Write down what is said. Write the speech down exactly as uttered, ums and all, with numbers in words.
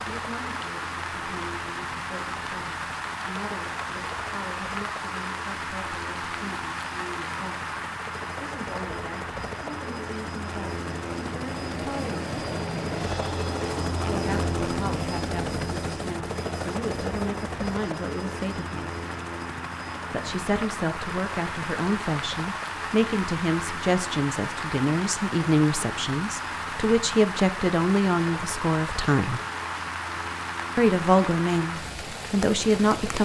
But she set herself to work after her own fashion, making to him suggestions as to dinners and evening receptions, to which he objected only on the score of time. Afraid of vulgar men, and though she had not become